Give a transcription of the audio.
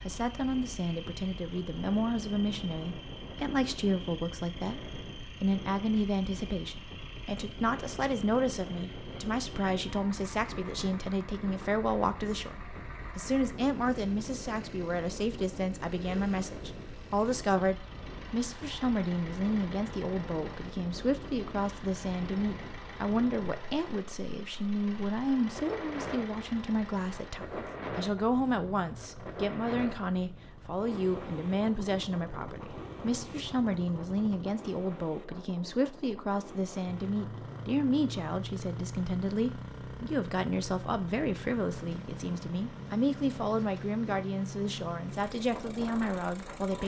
I sat down on the sand and pretended to read the Memoirs of a Missionary. Aunt likes cheerful books like that, in an agony of anticipation. I took not the slightest notice of me. To my surprise, she told Mrs. Saxby that she intended taking a farewell walk to the shore. As soon as Aunt Martha and Mrs. Saxby were at a safe distance, I began my message. All discovered. Mr. Shelmardine was leaning against the old boat, but he came swiftly across to the sand to meet me. I wonder what Aunt would say if she knew what I am so earnestly watching through my glass at times. I shall go home at once, get Mother and Connie, follow you, and demand possession of my property. Mr. Shelmardine was leaning against the old boat, but he came swiftly across to the sand to meet me. Dear me, child, she said discontentedly. You have gotten yourself up very frivolously, it seems to me. I meekly followed my grim guardians to the shore and sat dejectedly on my rug while they